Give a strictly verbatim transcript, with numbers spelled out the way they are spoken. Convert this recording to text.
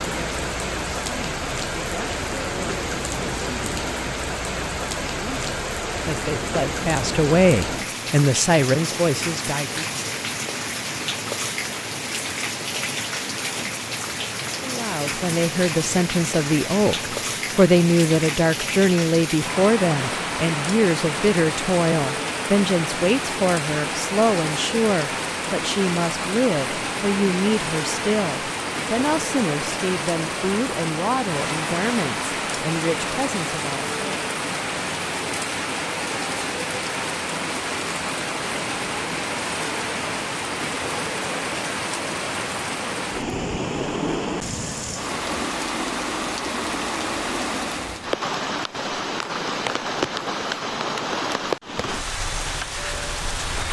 As they fled fast away, and the sirens' voices died. Loud when they heard the sentence of the oak, for they knew that a dark journey lay before them, and years of bitter toil. Vengeance waits for her, slow and sure, but she must live, for you need her still. Then Alcinous gave them food and water and garments, and rich presents of all.